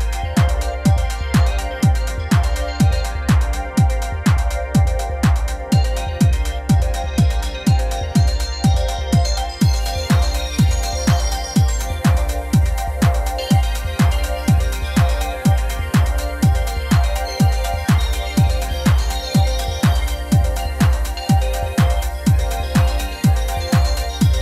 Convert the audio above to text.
(no speech)